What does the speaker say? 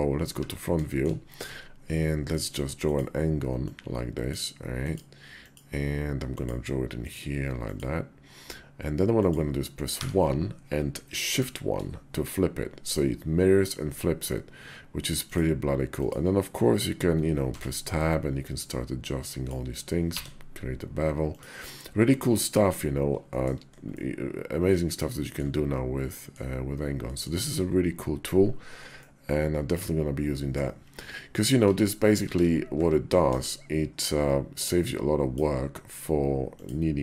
let's go to front view and let's just draw an angle like this. All right, and I'm gonna draw it in here like that. And then what I'm going to do is press 1 and shift 1 to flip it. So it mirrors and flips it, which is pretty bloody cool. And then of course you can, you know, press tab and you can start adjusting all these things, create a bevel. Really cool stuff, you know, amazing stuff that you can do now with Ngon. So this is a really cool tool, and I'm definitely going to be using that. Because, you know, this basically what it does, it saves you a lot of work for needing